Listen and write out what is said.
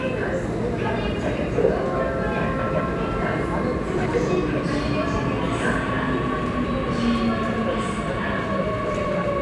(no speech)